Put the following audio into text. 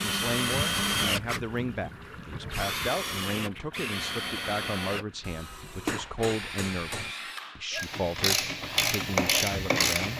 playing more, and I have the ring back. It was passed out, and Raymond took it and slipped it back on Margaret's hand, which was cold and nervous. She faltered, taking a shy look around.